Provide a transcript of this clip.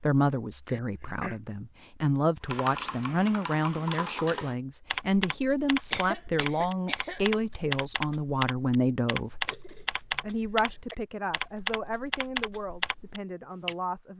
Their mother was very proud of them and loved to watch them running around on their short legs and to hear them slap their long, scaly tails on the water when they dove. And he rushed to pick it up, as though everything in the world depended on the loss of